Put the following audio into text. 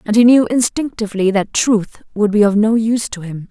and he knew instinctively that truth would be of no use to him.